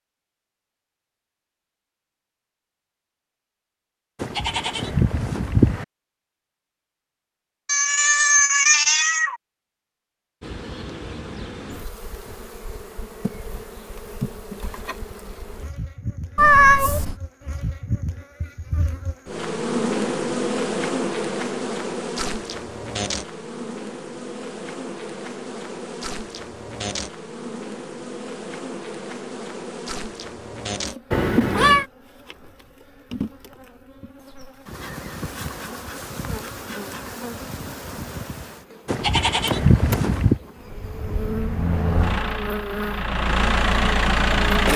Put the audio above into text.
(no speech)